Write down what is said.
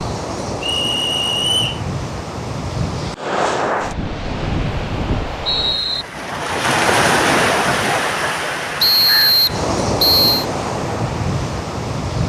(no speech)